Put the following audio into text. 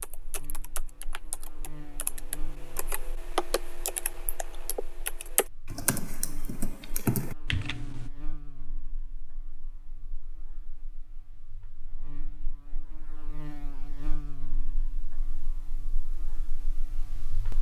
(no speech)